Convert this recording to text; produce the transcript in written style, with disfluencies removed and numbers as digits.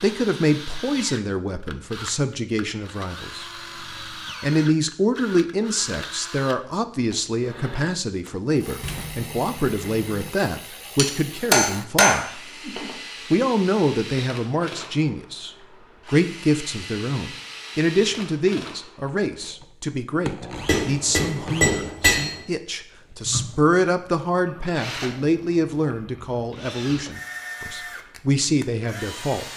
They could have made poison their weapon for the subjugation of rivals. And in these orderly insects, there are obviously a capacity for labor, and cooperative labor at that, which could carry them far. We all know that they have a marked genius, great gifts of their own. In addition to these, a race, to be great, needs some hunger, some itch, to spur it up the hard path we lately have learned to call evolution. We see they have their faults.